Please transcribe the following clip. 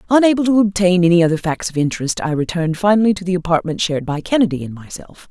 Unable to obtain any other facts of interest, I returned finally to the apartment shared by Kennedy and myself.